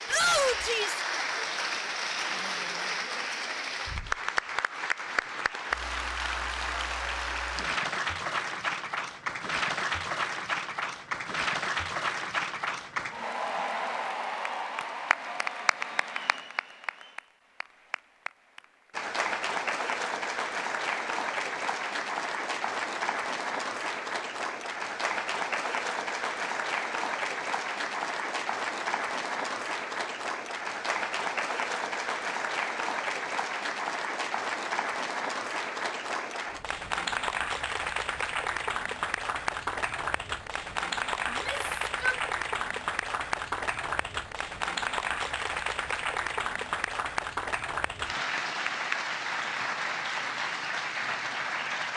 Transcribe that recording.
Oh, jeez.